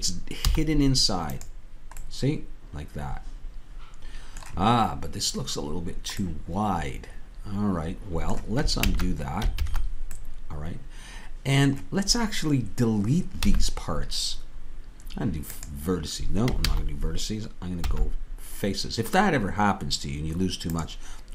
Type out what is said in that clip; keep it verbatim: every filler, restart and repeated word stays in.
It's hidden inside. See? Like that. Ah, but this looks a little bit too wide. All right, well, let's undo that. All right. And let's actually delete these parts. I'm going to do vertices. No, I'm not going to do vertices. I'm going to go faces. If that ever happens to you and you lose too much,